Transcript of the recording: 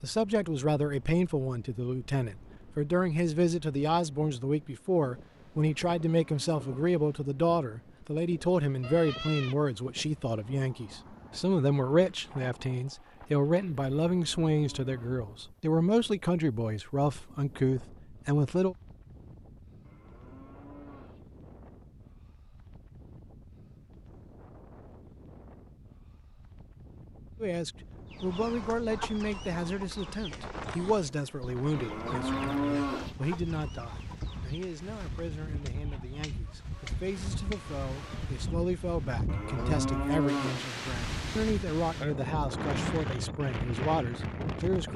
The subject was rather a painful one to the lieutenant, for during his visit to the Osborns the week before, when he tried to make himself agreeable to the daughter, the lady told him in very plain words what she thought of Yankees. Some of them were rich, laughed Haynes. They were written by loving swains to their girls. They were mostly country boys, rough, uncouth, and with little... We asked, "Will Beauregard let you make the hazardous attempt?" He was desperately wounded, answered Conway, but he did not die, and he is now a prisoner in the hand of the Yankees. With faces to the foe, they slowly fell back, contesting every inch of ground. Underneath a rock near the house gushed forth a spring whose waters, clear as